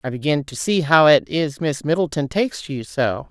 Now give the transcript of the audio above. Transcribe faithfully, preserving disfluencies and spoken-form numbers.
I begin to see how it is Miss Middleton takes you so.